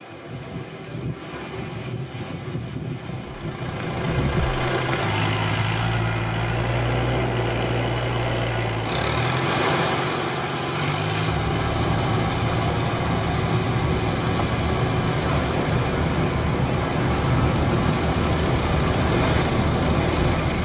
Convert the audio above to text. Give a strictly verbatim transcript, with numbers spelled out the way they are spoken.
(no speech)